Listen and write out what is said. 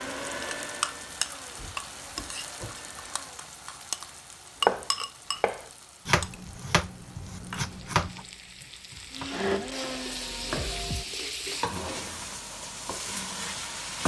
(no speech)